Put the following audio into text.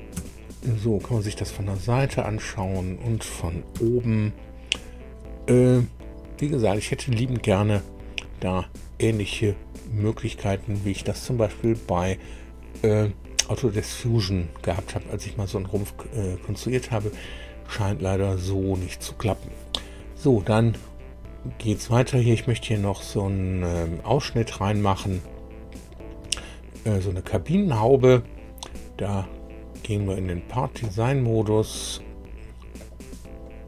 So kann man sich das von der Seite anschauen und von oben. Wie gesagt, ich hätte liebend gerne da ähnliche Möglichkeiten, wie ich das zum Beispiel bei Autodesk Fusion gehabt habe, als ich mal so einen Rumpf konstruiert habe. Scheint leider so nicht zu klappen. So, dann geht es weiter hier. Ich möchte hier noch so einen Ausschnitt reinmachen. So eine Kabinenhaube. Da gehen wir in den Part Design Modus.